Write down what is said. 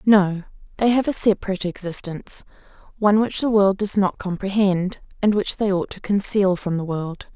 No, they have a separate existence, one which the world does not comprehend, and which they ought to conceal from the world.